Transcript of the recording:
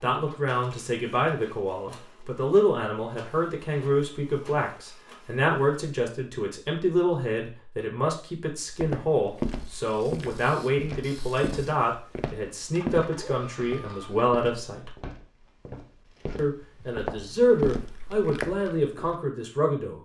Dot looked round to say goodbye to the koala, but the little animal had heard the kangaroo speak of blacks, and that word suggested to its empty little head that it must keep its skin whole, so, without waiting to be polite to Dot, it had sneaked up its gum tree and was well out of sight. And a deserter, I would gladly have conquered this Ruggedo,